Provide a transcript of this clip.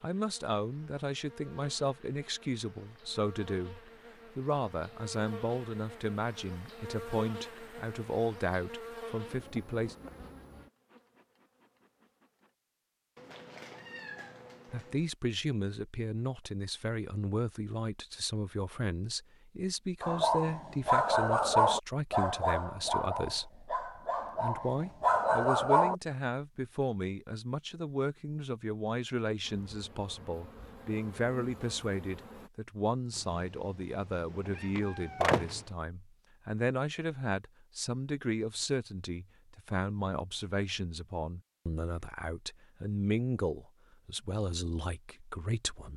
I must own that I should think myself inexcusable so to do, the rather as I am bold enough to imagine it a point out of all doubt from 50 places that these presumers appear not in this very unworthy light to some of your friends is because their defects are not so striking to them as to others. And why? I was willing to have before me as much of the workings of your wise relations as possible, being verily persuaded that one side or the other would have yielded by this time, and then I should have had some degree of certainty to found my observations upon one another out, and mingle, as well as like great ones.